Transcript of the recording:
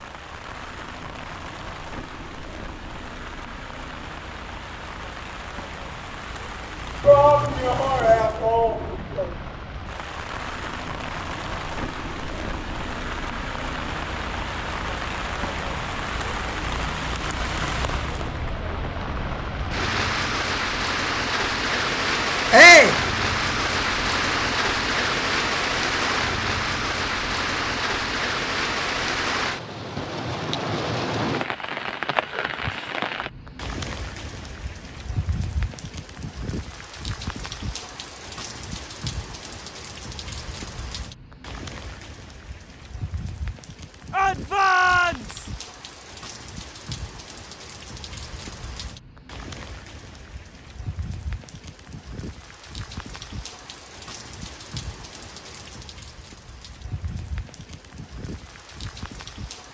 Drop in your heart, asshole! Hey! Advance!